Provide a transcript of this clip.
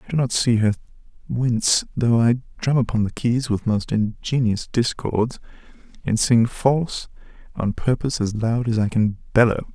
I do not see her wince, though I drum upon the keys with most ingenious discords, and sing false on purpose as loud as I can bellow.